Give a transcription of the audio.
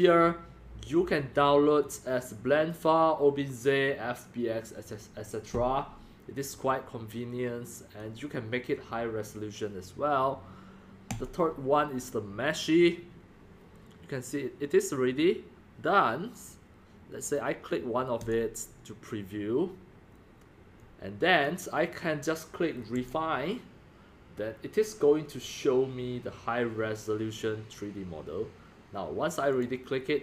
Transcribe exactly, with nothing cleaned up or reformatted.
Here you can download as blend file, O B J, F B X, et cetera. It is quite convenient, and you can make it high resolution as well. The third one is the Meshy. You can see it, it is already done. Let's say I click one of it to preview, and then I can just click refine. Then it is going to show me the high resolution three D model. Now once I already click it,